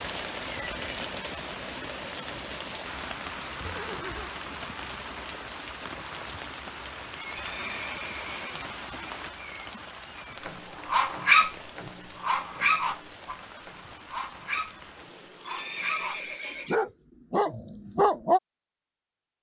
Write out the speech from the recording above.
(no speech)